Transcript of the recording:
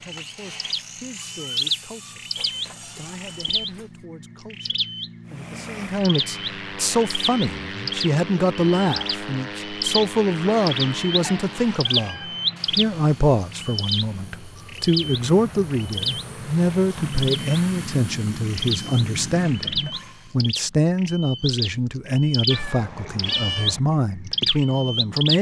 Because, of course, his story is culture. And I had to head her towards culture. And at the same time, it's so funny that she hadn't got the laugh. And it's so full of love, and she wasn't to think of love. Here I pause for one moment to exhort the reader never to pay any attention to his understanding when it stands in opposition to any other faculty of his mind. Between all of them, from